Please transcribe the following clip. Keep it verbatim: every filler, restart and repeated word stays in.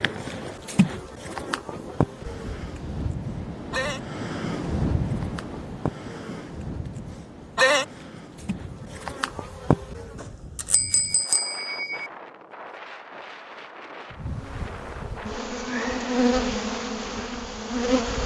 (no speech)